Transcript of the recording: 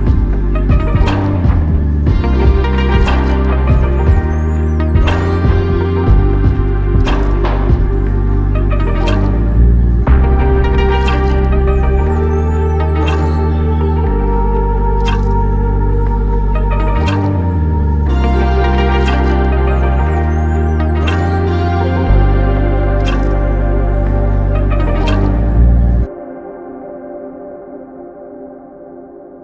(no speech)